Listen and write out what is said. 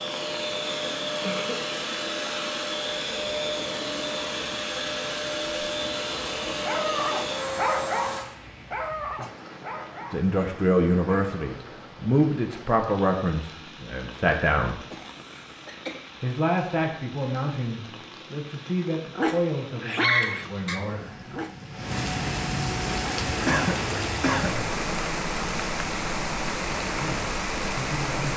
The Industrial University moved its proper reference and sat down. His last act before mounting was to see that the coils of his nose were in order.